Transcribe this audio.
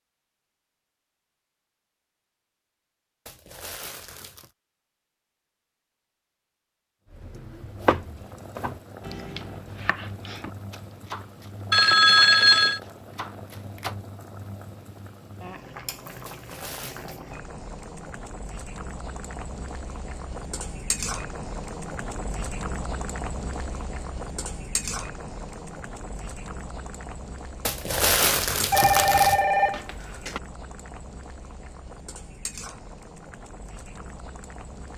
(no speech)